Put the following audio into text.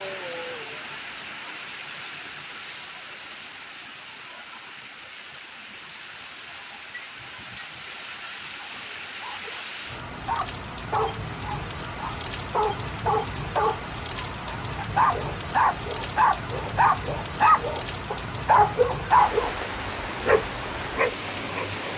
(no speech)